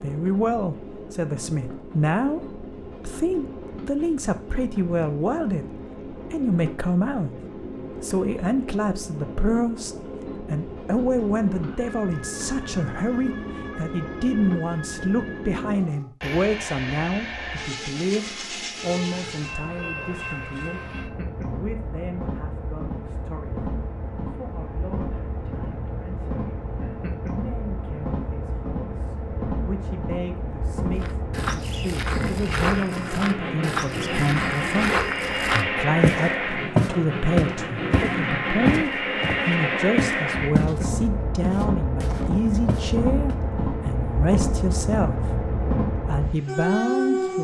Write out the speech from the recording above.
"Very well," said the smith. "Now, I think the links are pretty well welded, and you may come out." So he unclasped the pearls, and away went the devil in such a hurry that he didn't once look behind him. The works are now, if you believe, almost entirely discontinued, and with them have gone the story. For our Lord ransomed a man carried his horse, which he begged the smith to shoot. The devil thanked him for his kind offer, and climbed up into the pear tree. But at the point, he may just as well sit down in my easy chair and rest yourself. I'll be bound